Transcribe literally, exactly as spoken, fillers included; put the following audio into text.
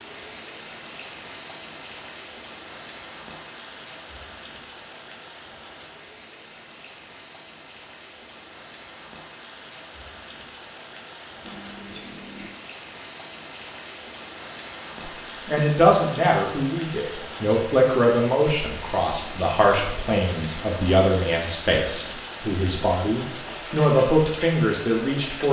And it doesn't matter who we did. No flicker of emotion crossed the harsh planes of the other man's face through his body, nor the hooked fingers that reached for